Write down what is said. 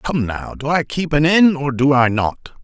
Come now, do I keep an inn or do I not?